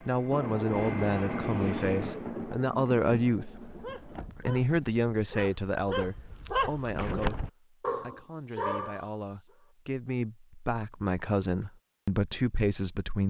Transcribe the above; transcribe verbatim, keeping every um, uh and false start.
Now one was an old man of comely face, and the other a youth. And he heard the younger say to the elder, "O my uncle, I conjure thee by Allah, give me back my cousin." But two paces between